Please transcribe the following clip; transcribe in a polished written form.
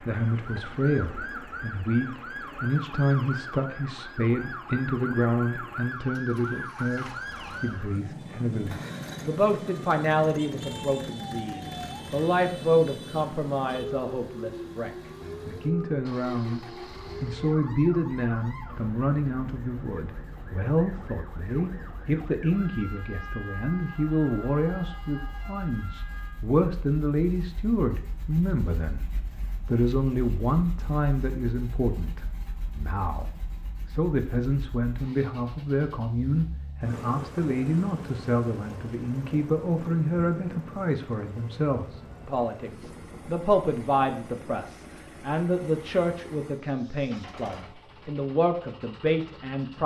The hermit was frail and weak, and each time he stuck his spade into the ground and turned a little earth, he breathed heavily. The boasted finality was a broken reed, the lifeboat of compromise a hopeless wreck. The king turned around and saw a bearded man come running out of the wood. Well, thought they, if the innkeeper gets the land, he will worry us with fines, worse than the lady steward. Remember then, there is only one time that is important, now. So the peasants went on behalf of their commune and asked the lady not to sell the land to the innkeeper, offering her a better price for it themselves. Politics. The pulpit vied with the press, and the church with the campaign club, in the work of debate and